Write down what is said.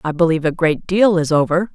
I believe a great deal is over.